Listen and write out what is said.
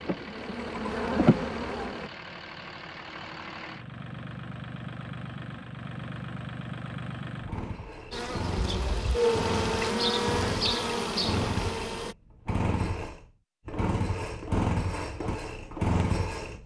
(no speech)